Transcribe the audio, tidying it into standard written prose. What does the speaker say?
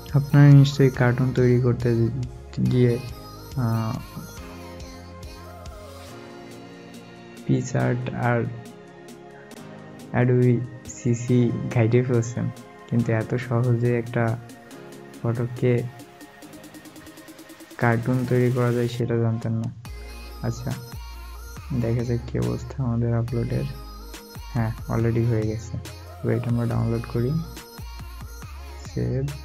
আপনারা নিশ্চয়ই কার্টুন তৈরি করতে গিয়ে পিক্সআর্ট আর অ্যাডোবি সিসি ঘাইটে ফেলছেন, কিন্তু এত সহজে একটা ফটোকে কার্টুন তৈরি করা যায় সেটা জানতেন না। আচ্ছা, দেখা যাক কি অবস্থা আমাদের আপলোডের। হ্যাঁ, অলরেডি হয়ে গেছে। ওয়েট, আমরা ডাউনলোড করি, সেভ।